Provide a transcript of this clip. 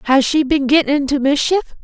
Has she been getting into mischief?